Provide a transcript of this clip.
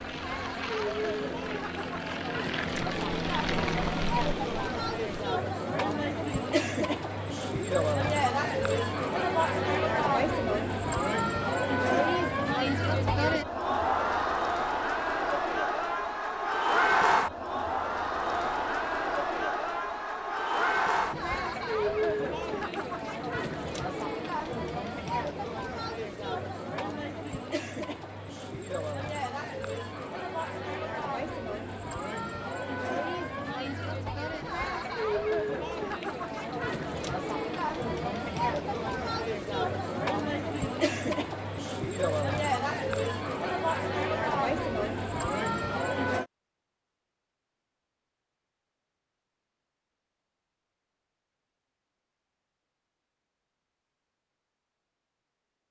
(no speech)